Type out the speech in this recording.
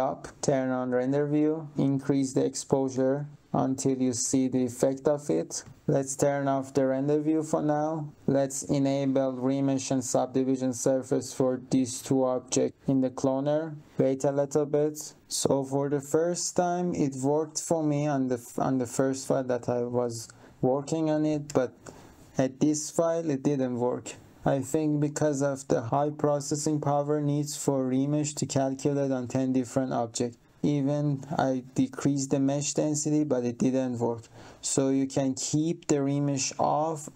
up, turn on render view, increase the exposure until you see the effect of it. Let's turn off the render view for now. Let's enable remesh and subdivision surface for these two objects in the cloner. Wait a little bit. So for the first time it worked for me on the first file that I was working on it, but at this file it didn't work. I think because of the high processing power needs for remesh to calculate on 10 different objects. Even I decreased the mesh density, but it didn't work. So you can keep the remesh off